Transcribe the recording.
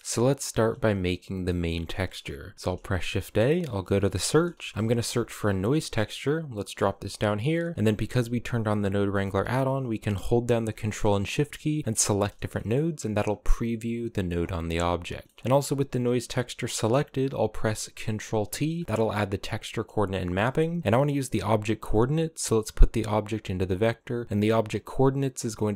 So let's start by making the main texture. So I'll press Shift A, I'll go to the search. I'm going to search for a noise texture. Let's drop this down here. And then because we turned on the Node Wrangler add-on, we can hold down the Control and Shift key and select different nodes, and that'll preview the node on the object. And also with the noise texture selected, I'll press Control T. That'll add the texture coordinate and mapping. And I want to use the object coordinates. So let's put the object into the vector, and the object coordinates is going